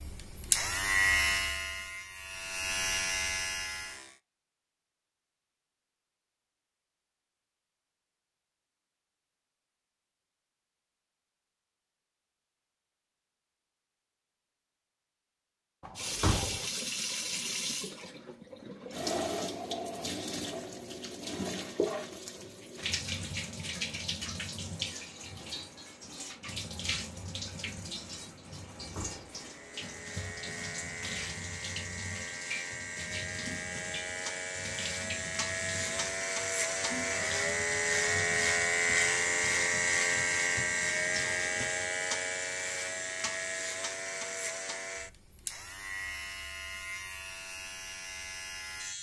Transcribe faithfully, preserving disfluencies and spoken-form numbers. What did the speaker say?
(no speech)